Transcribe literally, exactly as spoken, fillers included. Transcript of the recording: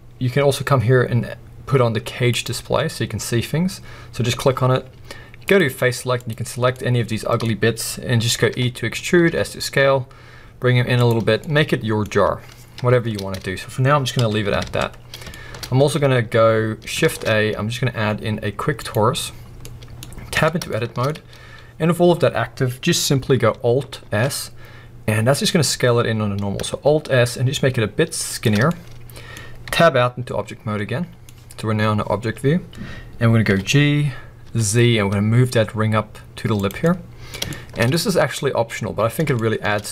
You can also come here and put on the cage display so you can see things. So just click on it, go to face select, and you can select any of these ugly bits and just go E to extrude, S to scale, bring them in a little bit, make it your jar, whatever you want to do. So for now, I'm just going to leave it at that. I'm also going to go Shift A, I'm just going to add in a quick torus, tab into edit mode, and with all of that active, just simply go Alt S, and that's just going to scale it in on a normal. So Alt S and just make it a bit skinnier. Tab out into object mode again. So we're now in the object view, and we're going to go G, Z, and we're going to move that ring up to the lip here. And this is actually optional, but I think it really adds